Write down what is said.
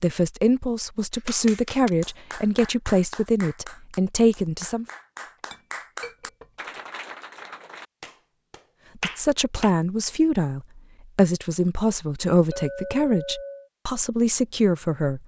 Their first impulse was to pursue the carriage and get you placed within it and taken to some. But such a plan was futile, as it was impossible to overtake the carriage, possibly secure for her,